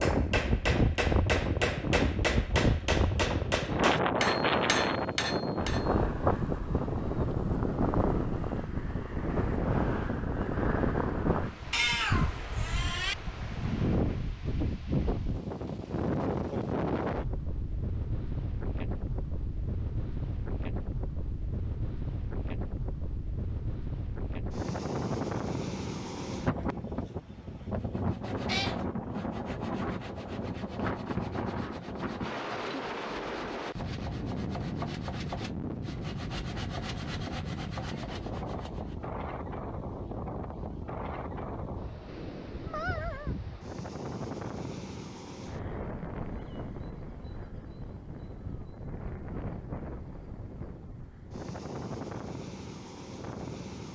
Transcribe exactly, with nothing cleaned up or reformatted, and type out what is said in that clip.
(no speech)